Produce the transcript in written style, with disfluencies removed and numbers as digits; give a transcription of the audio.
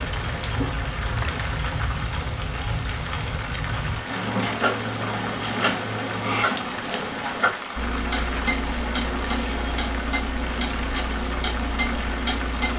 (no speech)